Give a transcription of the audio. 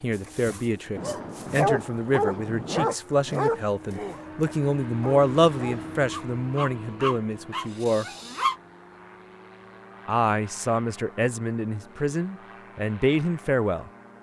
Here the fair Beatrix entered from the river with her cheeks flushing with health and looking only the more lovely and fresh for the mourning habiliments which she wore. I saw Mr. Esmond in his prison and bade him farewell.